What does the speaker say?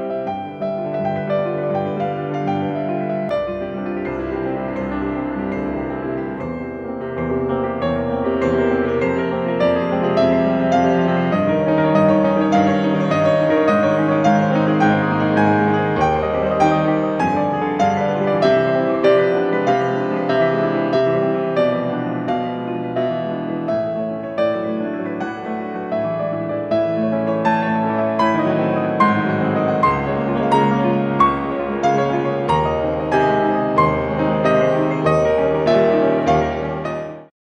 (no speech)